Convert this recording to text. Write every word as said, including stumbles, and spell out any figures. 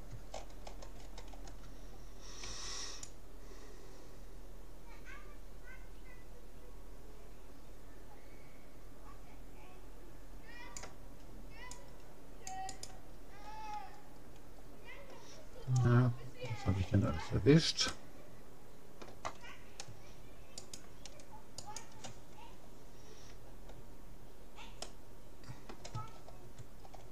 Ja, was habe ich denn alles erwischt?